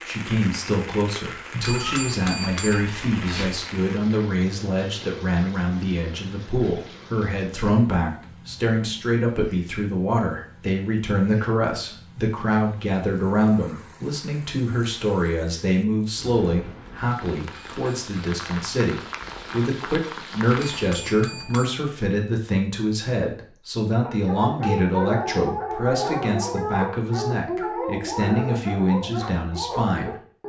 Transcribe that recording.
She came still closer, until she was at my very feet as I stood on the raised ledge that ran around the edge of the pool, her head thrown back, staring straight up at me through the water. They returned the caress. The crowd gathered around them, listening to her story as they moved slowly, happily, towards the distant city. With a quick, nervous gesture, Mercer fitted the thing to his head, so that the elongated electrode pressed against the back of his neck, extending a few inches down his spine.